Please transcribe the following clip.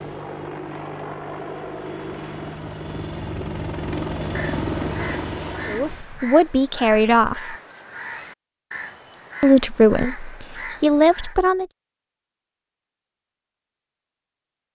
Would be carried off. To ruin. He lived but on the